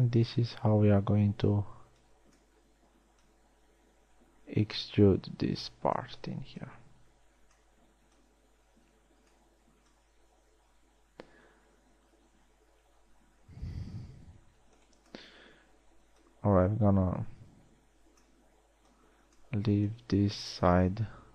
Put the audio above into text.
This is how we are going to extrude this part in here. Or I'm gonna leave this side